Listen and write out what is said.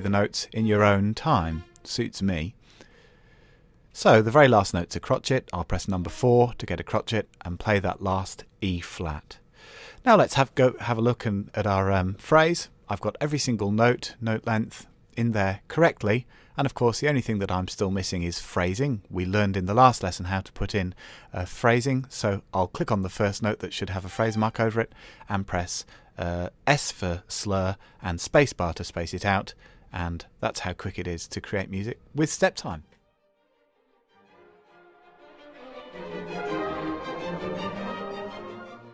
the notes in your own time. Suits me. So the very last note's a crotchet. I'll press number 4 to get a crotchet and play that last E flat. Now let's have a look at our phrase. I've got every single note length in there correctly, and of course the only thing that I'm still missing is phrasing. We learned in the last lesson how to put in phrasing, so I'll click on the first note that should have a phrase mark over it and press S for slur and spacebar to space it out, and that's how quick it is to create music with step time.